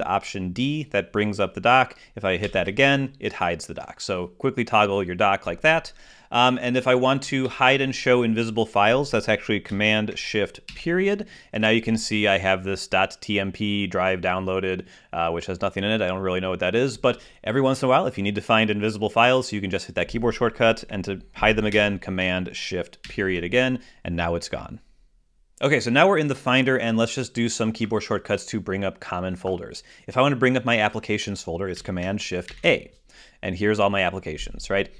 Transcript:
to Option D, that brings up the dock. If I hit that again, it hides the dock. So quickly toggle your dock like that. And if I want to hide and show invisible files, that's actually Command-Shift-. And now you can see I have this .tmp drive downloaded, which has nothing in it. I don't really know what that is, but every once in a while, if you need to find invisible files, you can just hit that keyboard shortcut, and to hide them again, Command-Shift-. again, and now it's gone. Okay, so now we're in the Finder, and let's just do some keyboard shortcuts to bring up common folders. If I want to bring up my applications folder, it's Command-Shift-A. And here's all my applications, right?